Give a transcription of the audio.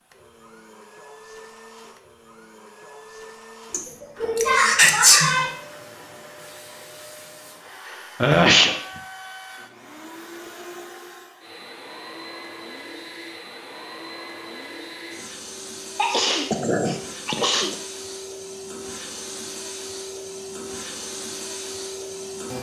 (no speech)